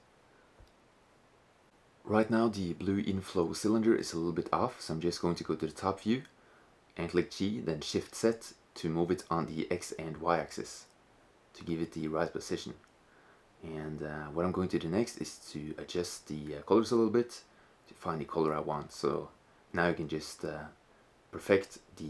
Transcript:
Right now the blue inflow cylinder is a little bit off, so I'm just going to go to the top view and click G, then Shift Z to move it on the X and Y axis to give it the right position. And what I'm going to do next is to adjust the colors a little bit to find the color I want. So now you can just perfect the